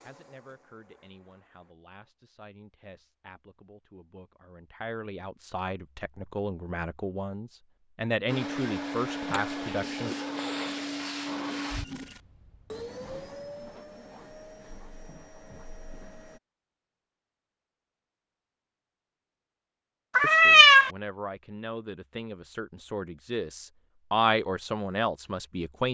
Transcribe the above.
Has it never occurred to anyone how the last deciding tests applicable to a book are entirely outside of technical and grammatical ones, and that any truly first-class production whenever I can know that a thing of a certain sort exists, I or someone else must be acquainted